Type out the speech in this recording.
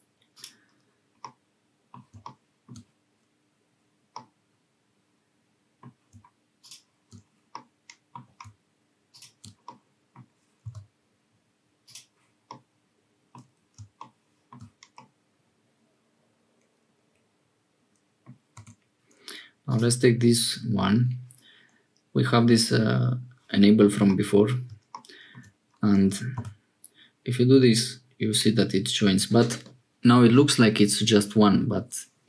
Now let's take this one. We have this enabled from before, and if you do this, you see that it joins, but now it looks like it's just one, but